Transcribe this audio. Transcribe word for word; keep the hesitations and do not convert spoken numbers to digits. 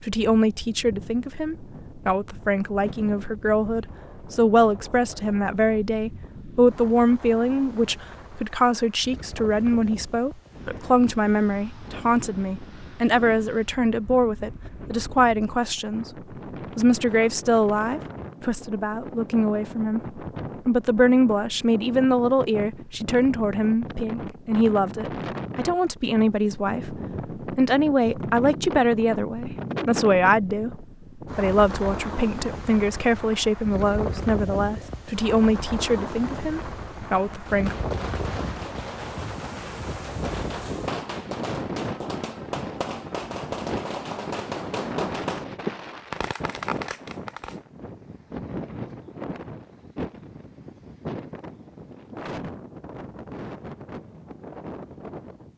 Should he only teach her to think of him? Not with the frank liking of her girlhood, so well expressed to him that very day, but with the warm feeling which could cause her cheeks to redden when he spoke. It clung to my memory, it haunted me, and ever as it returned it bore with it the disquieting questions. Was Mister Graves still alive? Twisted about, looking away from him. But the burning blush made even the little ear she turned toward him pink, and he loved it. I don't want to be anybody's wife. And anyway, I liked you better the other way. That's the way I'd do. But he loved to watch her pink-tipped fingers carefully shaping the loaves, nevertheless. Should he only teach her to think of him? Not with the frank...